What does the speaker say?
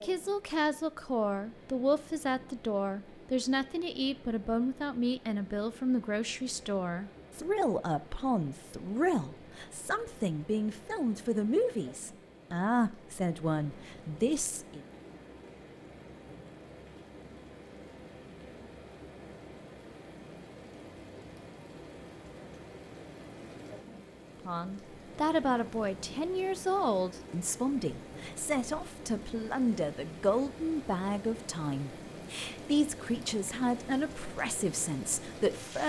Kizzle Kazzle Core, the wolf is at the door. There's nothing to eat but a bone without meat and a bill from the grocery store. Thrill upon thrill, something being filmed for the movies. Ah, said one, this is... That about a boy 10 years old. And Spondy set off to plunder the golden bag of time. These creatures had an oppressive sense that